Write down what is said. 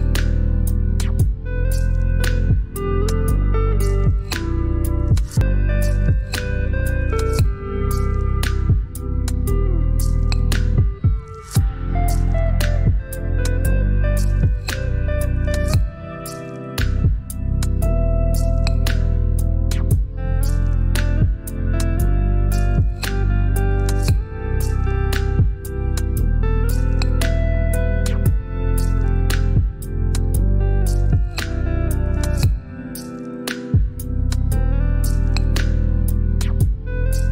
(no speech)